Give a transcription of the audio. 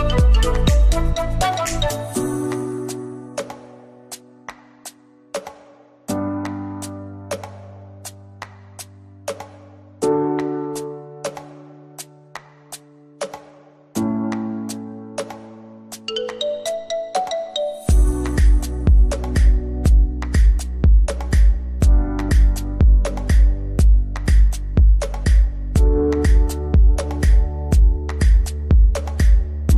(no speech)